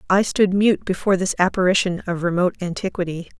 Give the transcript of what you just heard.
I stood mute before this apparition of remote antiquity.